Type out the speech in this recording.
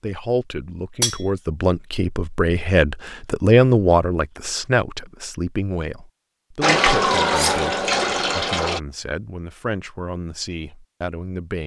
They halted, looking towards the blunt cape of Bray Head that lay on the water like the snout of a sleeping whale. "The Lieutenant," Morgan said, when the French were on the sea, shadowing the bay.